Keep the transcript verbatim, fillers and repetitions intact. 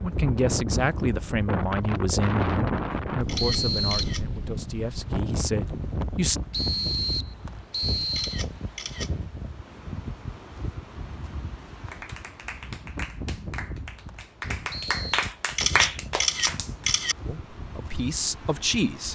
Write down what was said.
One can guess exactly the frame of mind he was in when, in the course of an argument with Dostoevsky, he said, "You st a piece of cheese."